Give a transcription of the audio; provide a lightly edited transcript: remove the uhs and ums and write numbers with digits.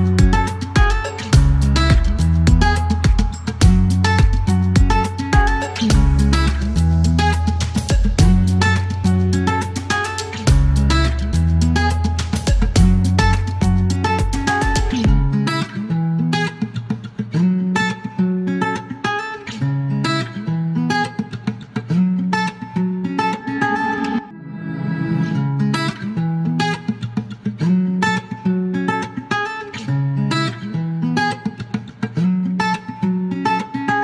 (no speech)